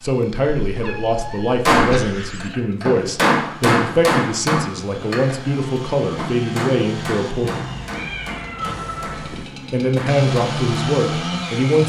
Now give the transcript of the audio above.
so entirely had it lost the life and resonance of the human voice that it affected the senses like a once beautiful color faded away into a poem. And then the hand dropped to his work, and he once